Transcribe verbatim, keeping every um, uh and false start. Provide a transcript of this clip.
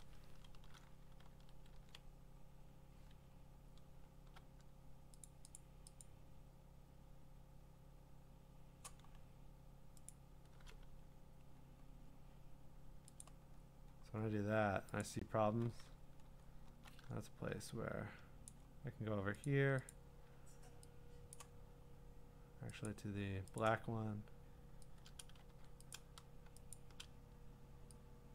So when I do that, I see problems. That's a place where I can go over here, actually to the black one.